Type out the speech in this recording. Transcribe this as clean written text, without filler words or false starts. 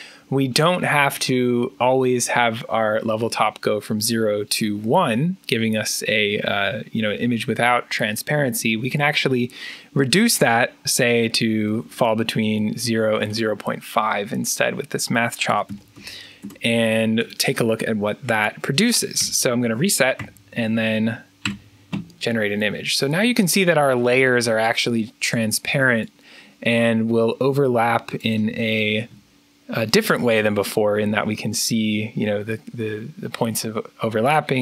We don't have to always have our level top go from 0 to 1, giving us a an image without transparency. We can actually reduce that, say, to fall between 0 and 0.5 instead with this math chop, and take a look at what that produces. So I'm going to reset and then generate an image. So now you can see that our layers are actually transparent and will overlap in a different way than before, in that we can see, the points of overlapping